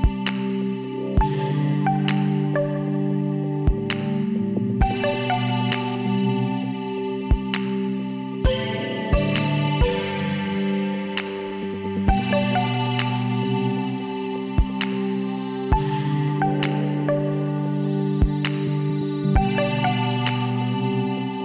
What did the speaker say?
(no speech)